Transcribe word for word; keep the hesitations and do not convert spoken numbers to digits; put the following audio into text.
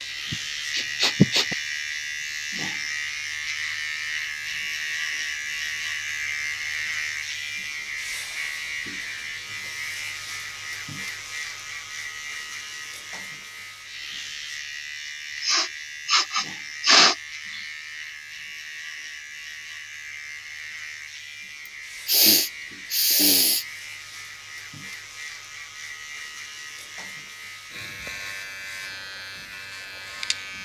(no speech)